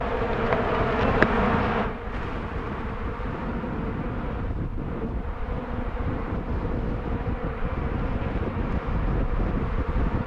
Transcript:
(no speech)